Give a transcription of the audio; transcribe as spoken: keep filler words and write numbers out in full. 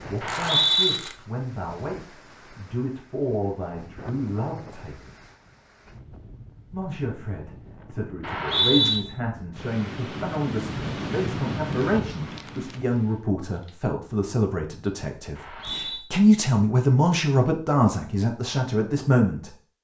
What thou seest when thou wake, do it for thy true love take. Monsieur Fred, said Rouletabille, raising his hat and showing the profound respect, based on admiration, which the young reporter felt for the celebrated detective, can you tell me whether Monsieur Robert Darzac is at the chateau at this moment?